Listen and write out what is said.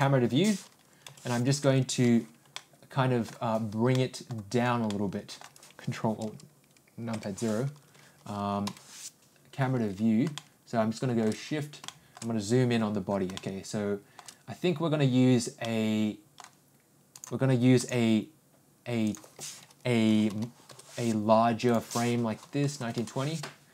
camera to view, and I'm just going to kind of bring it down a little bit. Control numpad 0, camera to view. So I'm just going to go shift, I'm going to zoom in on the body. Okay, so I think we're going to use a larger frame like this, 1920.